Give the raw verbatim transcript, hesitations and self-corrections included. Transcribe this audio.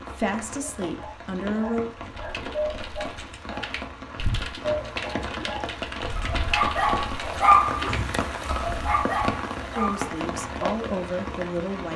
fast asleep under a rope. Rose leaves all over the little white